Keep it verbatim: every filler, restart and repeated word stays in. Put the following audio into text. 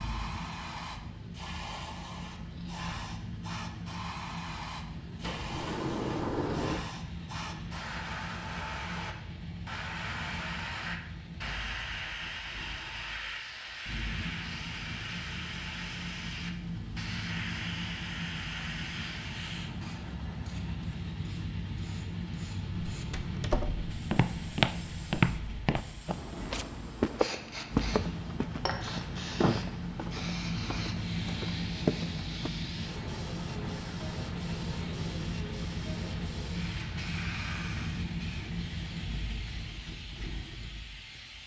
(no speech)